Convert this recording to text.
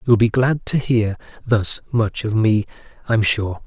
You'll be glad to hear thus much of me, I'm sure.